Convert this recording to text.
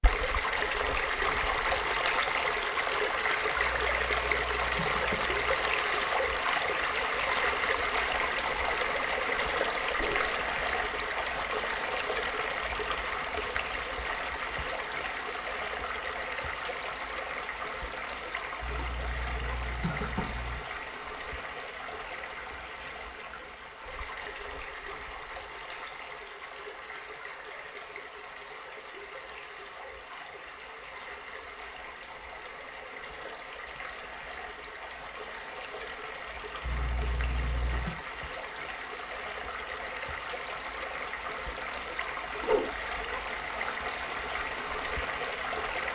(no speech)